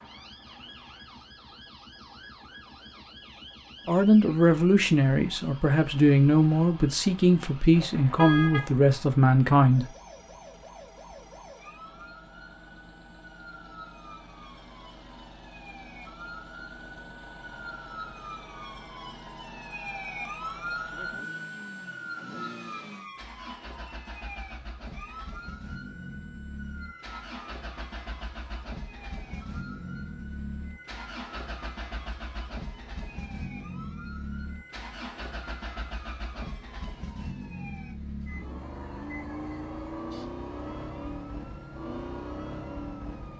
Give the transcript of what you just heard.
Ardent revolutionaries are perhaps doing no more but seeking for peace in common with the rest of mankind.